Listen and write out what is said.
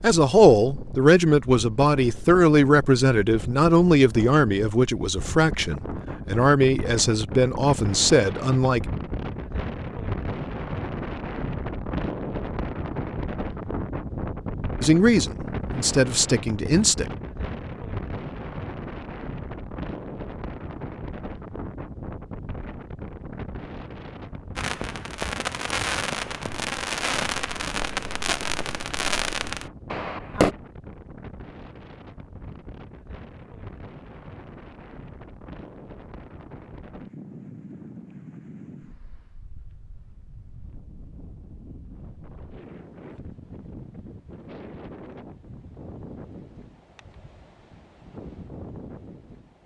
As a whole, the regiment was a body thoroughly representative not only of the Army of which it was a fraction, an army, as has been often said, unlike using reason instead of sticking to instinct.